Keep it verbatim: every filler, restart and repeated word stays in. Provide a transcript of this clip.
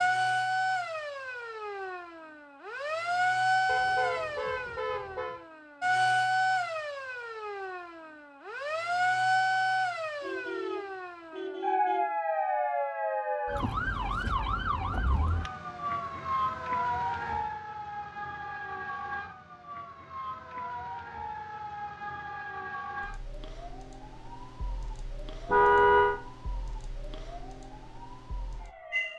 (no speech)